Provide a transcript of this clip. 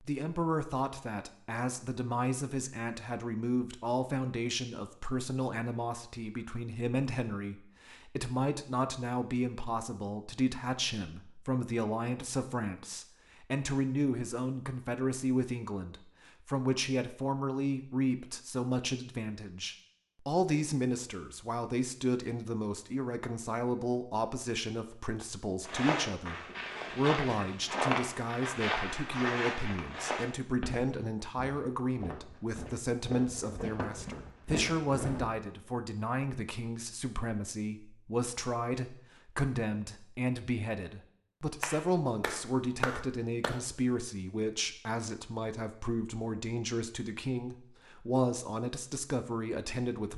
The Emperor thought that, as the demise of his aunt had removed all foundation of personal animosity between him and Henry, it might not now be impossible to detach him from the alliance of France, and to renew his own confederacy with England, from which he had formerly reaped so much advantage. All these ministers, while they stood in the most irreconcilable opposition of principles to each other, were obliged to disguise their particular opinions and to pretend an entire agreement with the sentiments of their master. Fisher was indicted for denying the king's supremacy, was tried, condemned, and beheaded. But several monks were detected in a conspiracy which, as it might have proved more dangerous to the king, was on its discovery attended with